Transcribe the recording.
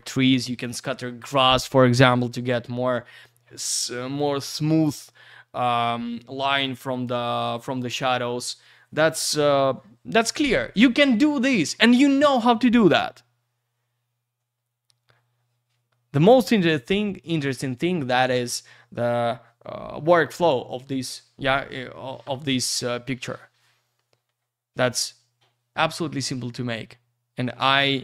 trees. You can scatter grass, for example, to get more smooth line from the shadows. That's clear. You can do this, and you know how to do that. The most interesting thing that is the workflow of this picture. That's absolutely simple to make, and I